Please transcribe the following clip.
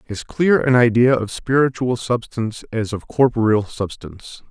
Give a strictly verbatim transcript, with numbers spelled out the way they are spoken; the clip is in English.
As clear an idea of spiritual substance as of corporeal substance.